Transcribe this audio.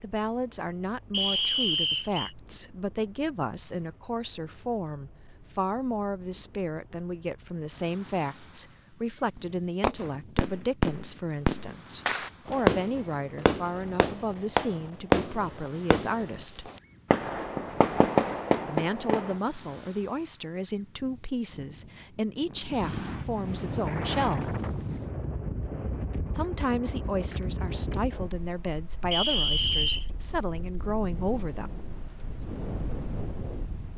The ballads are not more true to the facts, but they give us, in a coarser form, far more of the spirit than we get from the same facts reflected in the intellect of a Dickens, for instance, or of any writer far enough above the scene to be properly its artist. The mantle of the mussel or the oyster is in 2 pieces, and each half forms its own shell. Sometimes the oysters are stifled in their beds by other oysters settling and growing over them.